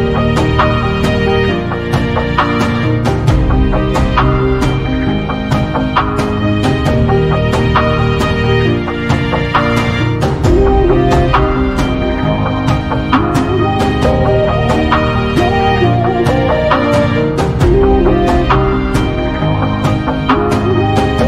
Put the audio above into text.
(no speech)